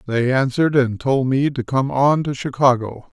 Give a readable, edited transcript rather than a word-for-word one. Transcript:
They answered and told me to come on to Chicago.